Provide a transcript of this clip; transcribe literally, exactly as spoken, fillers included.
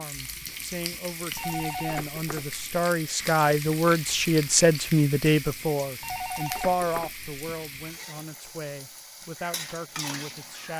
saying over to me again under the starry sky the words she had said to me the day before, and far off the world went on its way, without darkening with its shadow.